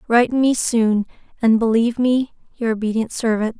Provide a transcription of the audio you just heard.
Write me soon, and believe me, your obedient servant,